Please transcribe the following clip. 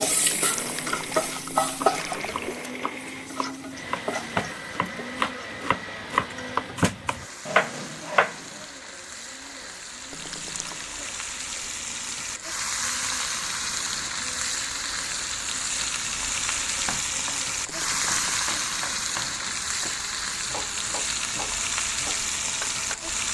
(no speech)